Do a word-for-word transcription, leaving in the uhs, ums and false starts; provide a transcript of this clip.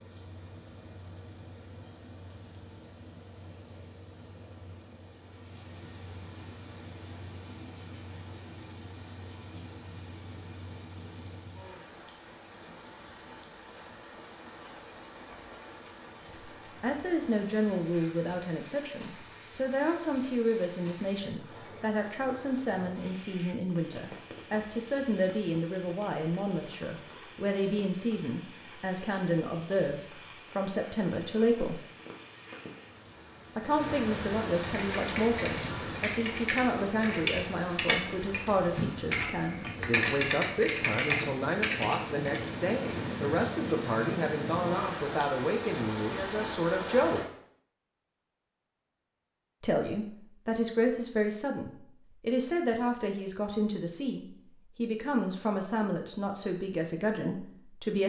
As there is no general rule without an exception, so there are some few rivers in this nation that have trouts and salmon in season in winter, as 'tis certain there be in the River Wye in Monmouthshire, where they be in season, as Camden observes, from September till April. I can't think Mister Lovelace can be much more so. At least he cannot look angry as my uncle, with his harder features, can. Didn't wake up this time until nine o'clock the next day, the rest of the party having gone off without awakening me as a sort of joke. Tell you that his growth is very sudden. It is said that after he is got into the sea, he becomes from a salmlet not so big as a gudgeon to be